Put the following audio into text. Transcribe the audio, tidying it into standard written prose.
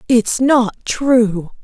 It's not true.